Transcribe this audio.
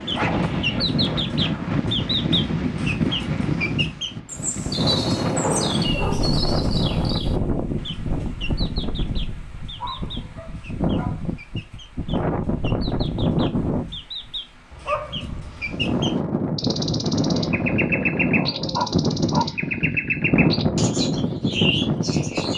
(no speech)